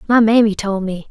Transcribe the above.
My mammy told me.